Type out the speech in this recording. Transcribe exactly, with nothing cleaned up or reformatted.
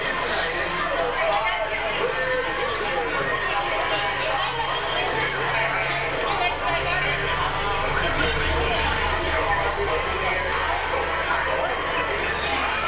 (no speech)